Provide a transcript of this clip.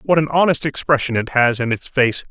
What an honest expression it has in its face